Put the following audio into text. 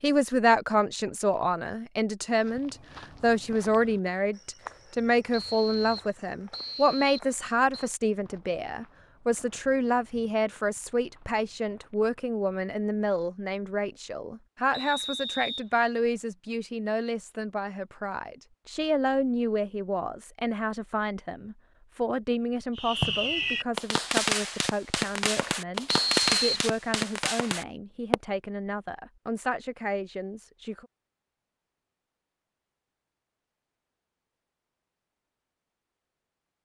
He was without conscience or honor, and determined, though she was already married, to make her fall in love with him. What made this hard for Stephen to bear was the true love he had for a sweet, patient, working woman in the mill named Rachel. Harthouse was attracted by Louise's beauty no less than by her pride. She alone knew where he was and how to find him, for, deeming it impossible, because of his trouble with the Coketown workmen, to get work under his own name, he had taken another. On such occasions, she